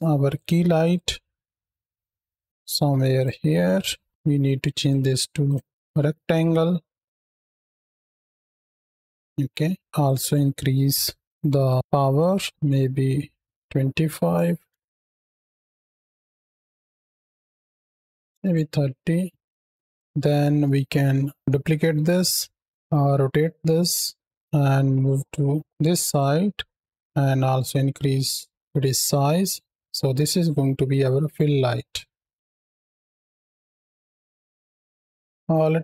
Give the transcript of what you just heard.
our key light somewhere here. We need to change this to rectangle. Okay, also increase the power, maybe 25, maybe 30. Then we can duplicate this, rotate this and move to this side and also increase its size. So this is going to be our fill light.